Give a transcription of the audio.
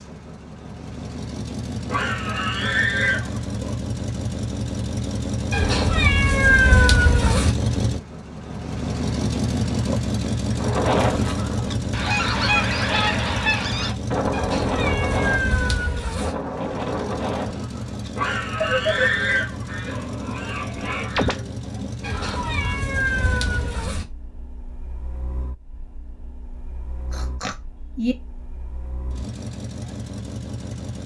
Yeah.